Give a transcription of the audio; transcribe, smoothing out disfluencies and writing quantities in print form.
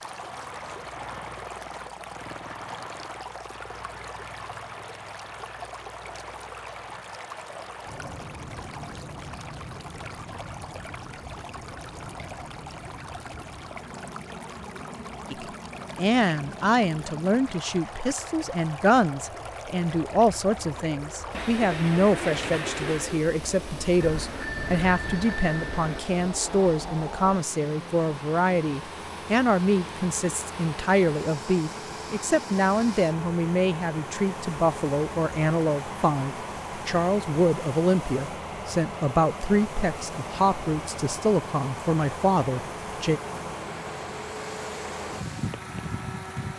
And I am to learn to shoot pistols and guns and do all sorts of things. We have no fresh vegetables here except potatoes and have to depend upon canned stores in the commissary for a variety, and our meat consists entirely of beef, except now and then when we may have a treat to buffalo or antelope. 5. Charles Wood of Olympia sent about 3 pecks of hop roots to Steilacoom for my father, J.